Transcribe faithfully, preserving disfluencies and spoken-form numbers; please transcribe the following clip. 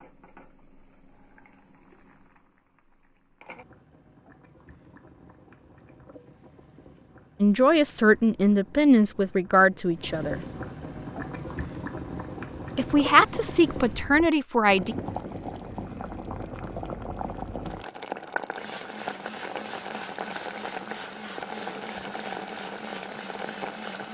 Enjoy a certain independence with regard to each other. If we had to seek paternity for ideas,